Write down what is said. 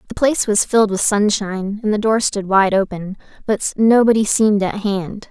The place was filled with sunshine, and the door stood wide open, but nobody seemed at hand.